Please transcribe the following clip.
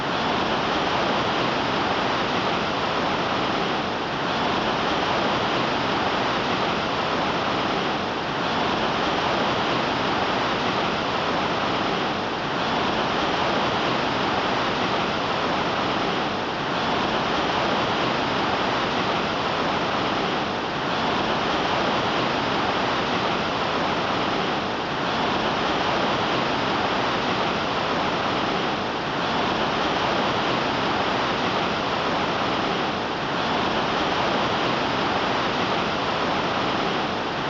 (no speech)